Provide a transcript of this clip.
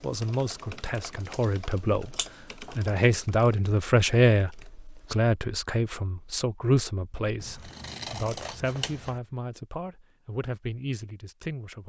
It was a most grotesque and horrid tableau, and I hastened out into the fresh air, glad to escape from so gruesome a place. About 75 miles apart, it would have been easily distinguishable